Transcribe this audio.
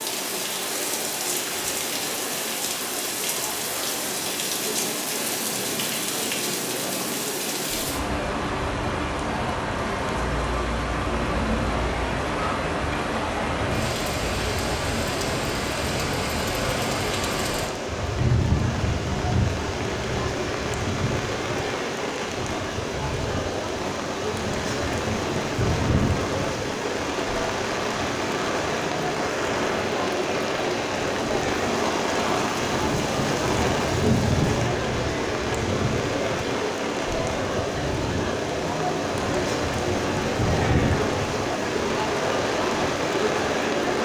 (no speech)